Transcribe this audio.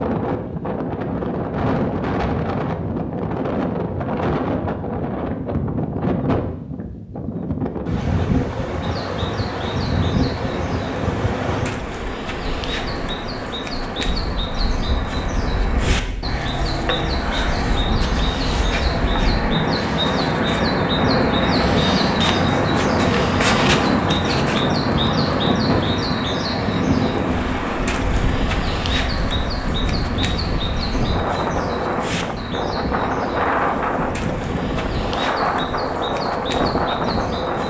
(no speech)